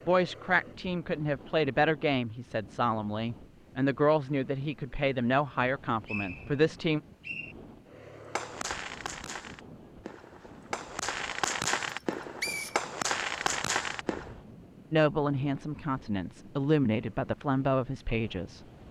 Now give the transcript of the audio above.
boys' crack team couldn't have played a better game, he said solemnly, and the girls knew that he could pay them no higher compliment. For this team... noble and handsome countenance, illuminated by the flambeau of his pages.